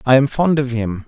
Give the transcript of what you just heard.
I am fond of him.